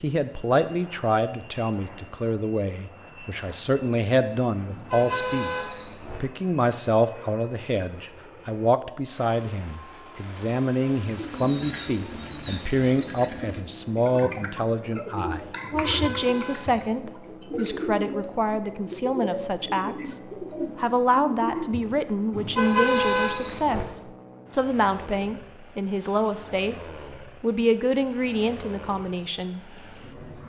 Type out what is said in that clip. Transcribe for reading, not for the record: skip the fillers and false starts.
He had politely tried to tell me to clear the way, which I certainly had done with all speed. Picking myself out of the hedge, I walked beside him, examining his clumsy feet and peering up at his small, intelligent eye. Why should James II, whose credit required the concealment of such acts, have allowed that to be written which endangered their success? So the mountebank, in his low estate, would be a good ingredient in the combination.